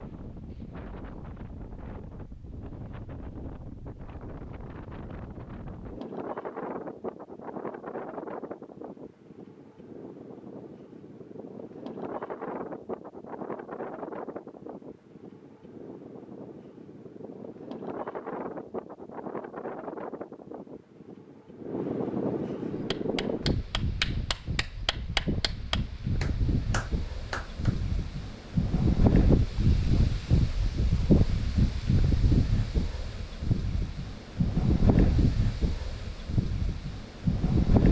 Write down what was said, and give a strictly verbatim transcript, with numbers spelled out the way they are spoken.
(no speech)